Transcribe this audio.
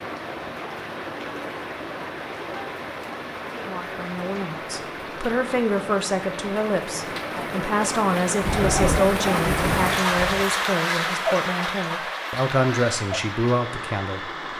Put her finger for a second to her lips, and passed on as if to assist old Jane in packing Waverley's clothes in his portmanteau. Without undressing, she blew out the candle,